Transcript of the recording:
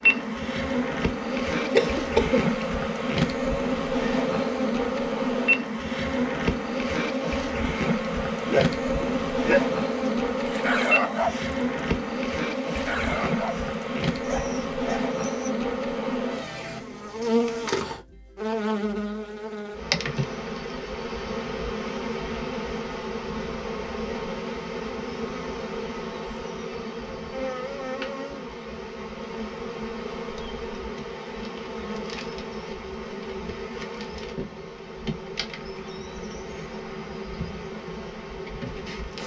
(no speech)